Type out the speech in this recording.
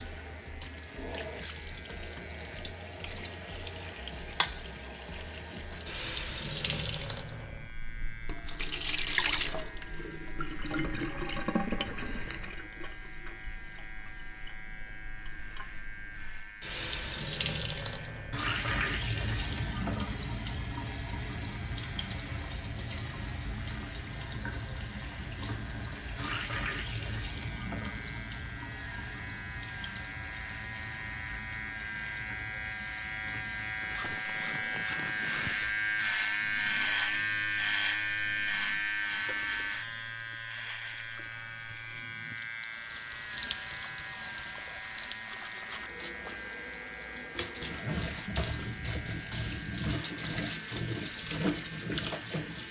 (no speech)